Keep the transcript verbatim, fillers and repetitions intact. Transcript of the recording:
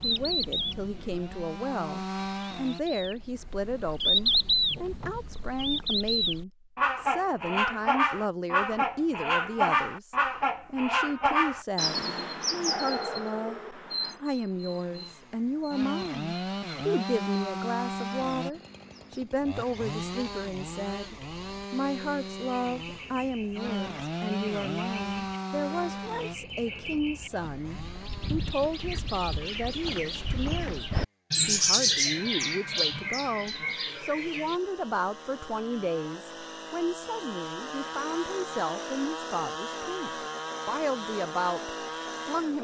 He waited till he came to a well, and there he split it open, and out sprang a maiden, seven times lovelier than either of the others. And she too said, "My heart's love, I am yours, and you are mine. Do give me a glass of water." She bent over the sleeper and said, "My heart's love, I am yours, and you are mine." There was once a king's son who told his father that he wished to marry. He hardly knew which way to go, so he wandered about for twenty days, when suddenly he found himself in his father's tent. Wildly about, flung